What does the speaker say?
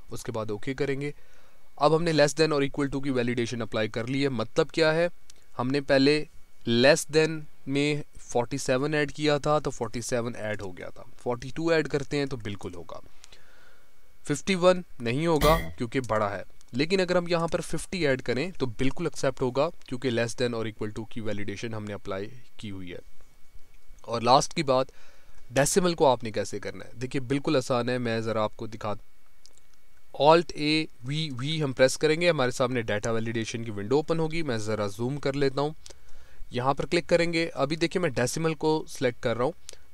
उसके बाद ओके करेंगे। अब हमने लेस देन और इक्वल टू की वैलिडेशन अप्लाई कर ली है। मतलब क्या है, हमने पहले लेस देन में 47 ऐड किया था तो 47 ऐड हो गया था, 42 ऐड करते हैं तो बिल्कुल होगा, 51 नहीं होगा क्योंकि बड़ा है, लेकिन अगर हम यहाँ पर 50 ऐड करें तो बिल्कुल एक्सेप्ट होगा क्योंकि लेस देन और इक्वल टू की वैलिडेशन हमने अप्लाई की हुई है। और लास्ट की बात, डेसिमल को आपने कैसे करना है। देखिए बिल्कुल आसान है, मैं ज़रा आपको दिखा, Alt A V हम प्रेस करेंगे, हमारे सामने डाटा वैलिडेशन की विंडो ओपन होगी। मैं ज़रा जूम कर लेता हूँ, यहाँ पर क्लिक करेंगे। अभी देखिए मैं डेसिमल को सिलेक्ट कर रहा हूँ,